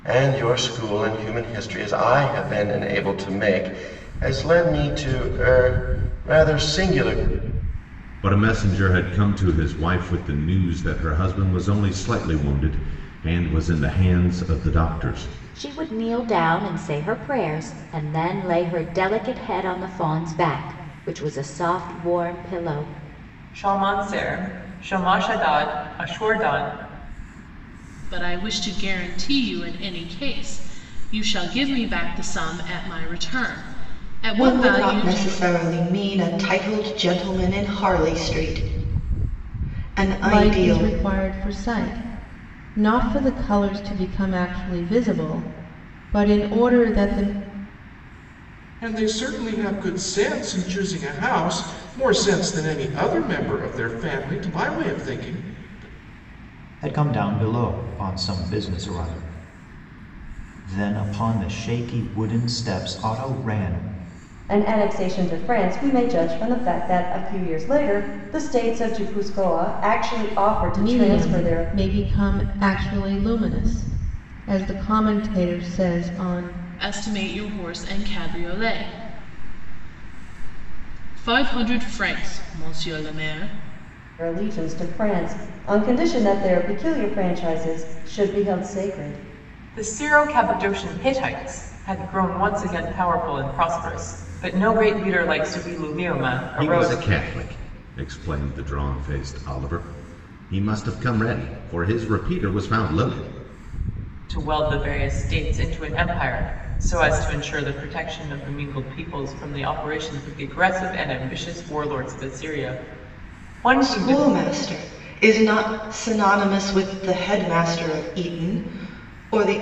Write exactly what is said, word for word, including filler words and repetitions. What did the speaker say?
and your school in human history, as I have been enabled to make, has led me to, er, rather singular... But a messenger had come to his wife with the news that her husband was only slightly wounded and was in the hands of the doctors. She would kneel down and say her prayers, and then lay her delicate head on the fawn's back, which was a soft, warm pillow. Shalmansir, Shalmashadad, Ashwardan. But I wish to guarantee you in any case, you shall give me back the sum at my return. At what One value would not necessarily mean a titled gentleman in Harley Street. An ideal light is required for sight, not for the colors to become actually visible, but in order that the... And they certainly have good sense in choosing a house, more sense than any other member of their family, to my way of thinking. Had come down below on some business or other. Then upon the shaky wooden steps Otto ran. An annexation to France we may judge from the fact that a few years later, the states of Guipúzcoa actually offered to Medium transfer their... may become actually luminous, as the commentator says on... Estimate your horse and cabriolet. Five hundred francs, Monsieur le Maire. Their allegiance to France, on condition that their peculiar franchises should be held sacred. The Syro-Cappadocian Hittites had grown once again powerful and prosperous, but no great leader like Subiluliuma arose. He was a Catholic, explained the drawn-faced Oliver. He must have come ready, for his repeater was found loaded. To weld the various states into an empire, so as to ensure the protection of the mingled peoples from the operations of the aggressive and ambitious warlords of Assyria. One schoolmaster is not synonymous with the headmaster of Eton, or the